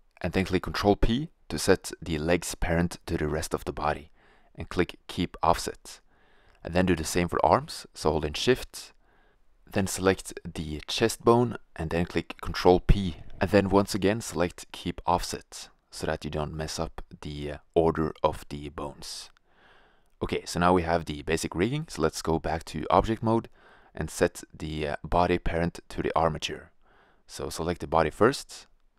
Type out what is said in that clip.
and then click Ctrl P to set the legs parent to the rest of the body, and click Keep Offset. And then do the same for arms, so hold in Shift, then select the chest bone, and then click Ctrl P, and then once again select Keep Offset, so that you don't mess up the order of the bones. Okay, so now we have the basic rigging, so let's go back to object mode and set the body parent to the armature. So select the body first,